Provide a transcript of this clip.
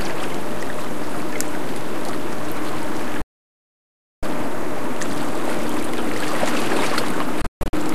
(no speech)